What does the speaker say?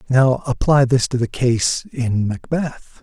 Now apply this to the case in Macbeth.